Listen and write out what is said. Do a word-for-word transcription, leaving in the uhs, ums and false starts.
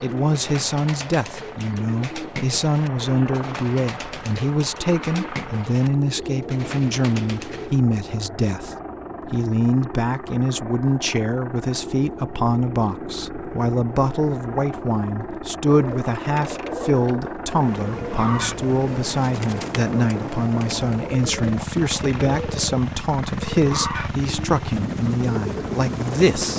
It was his son's death, you know. His son was under Douai, and he was taken, and then in escaping from Germany he met his death. He leaned back in his wooden chair with his feet upon a box, while a bottle of white wine stood with a half-filled tumbler upon a stool beside him. That night, upon my son answering fiercely back to some taunt of his, he struck him in the eye like this.